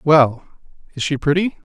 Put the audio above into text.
Well, is she pretty?